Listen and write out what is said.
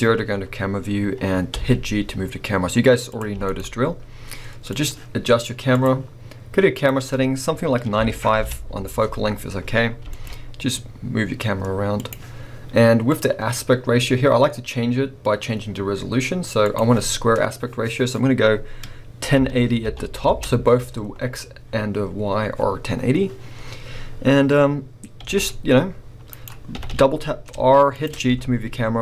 0 to go into camera view, and hit G to move the camera. So you guys already know this drill. So just adjust your camera, go to your camera settings, something like 95 on the focal length is okay. Just move your camera around. And with the aspect ratio here, I like to change it by changing the resolution. So I want a square aspect ratio, so I'm going to go 1080 at the top, so both the X and the Y are 1080. And just, you know, double tap R, hit G to move your camera.